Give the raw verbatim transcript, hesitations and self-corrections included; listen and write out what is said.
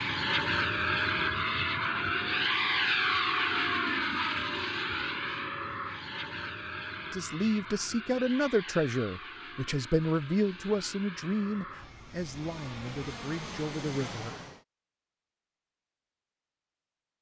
Us leave to seek out another treasure, which has been revealed to us in a dream as lying under the bridge over the river.